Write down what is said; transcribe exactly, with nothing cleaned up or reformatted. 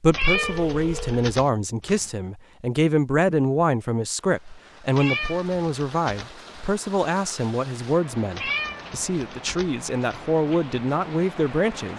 But Percival raised him in his arms and kissed him, and gave him bread and wine from his scrip. And when the poor man was revived, Percival asked him what his words meant. You see that the trees in that hoar wood did not wave their branches,